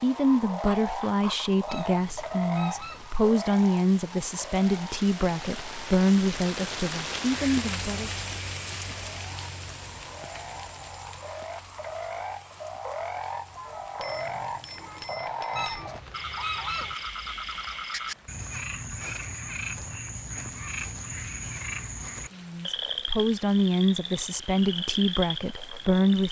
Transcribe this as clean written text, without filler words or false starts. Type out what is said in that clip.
Even the butterfly-shaped gas fans posed on the ends of the suspended T-bracket burned without a quiver. Posed on the ends of the suspended T-bracket burned with